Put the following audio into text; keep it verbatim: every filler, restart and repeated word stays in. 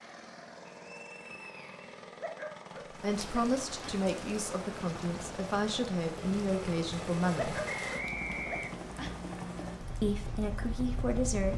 and promised to make use of the contents if I should have any occasion for money. Beef and a cookie for dessert.